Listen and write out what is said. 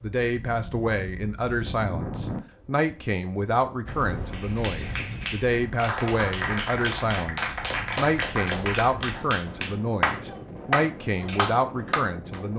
The day passed away in utter silence. Night came without recurrence of the noise. The day passed away in utter silence. Night came without recurrence of the noise. Night came without recurrence of the noise.